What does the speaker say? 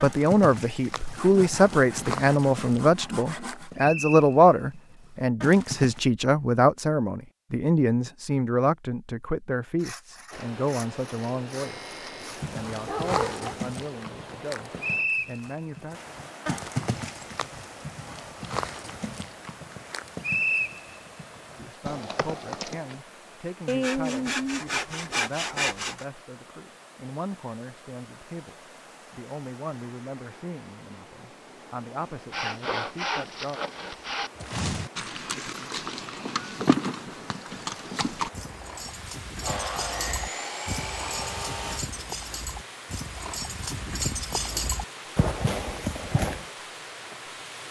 But the owner of the heap coolly separates the animal from the vegetable, adds a little water, and drinks his chicha without ceremony. The Indians seemed reluctant to quit their feasts and go on such a long voyage, and the alcalde was unwilling to go and manufacture. He was found the culprit and, taking his paddle, he became from that hour the best of the crew. In one corner stands a table, the only one we remember seeing in the novel. On the opposite side, a seat jar.